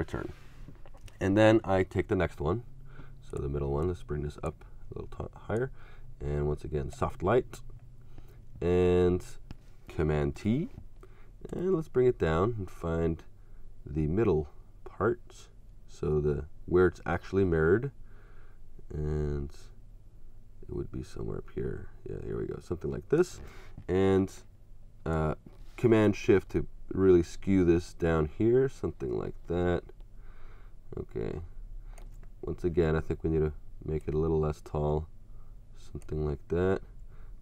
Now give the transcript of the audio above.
return. And then I take the next one, so the middle one, let's bring this up a little higher, and once again soft light and Command T, and let's bring it down and find the middle part, so where it's actually mirrored, and it would be somewhere up here. Yeah, here we go, something like this, and Command Shift to really skew this down here, something like that. Okay, once again I think we need to make it a little less tall, something like that.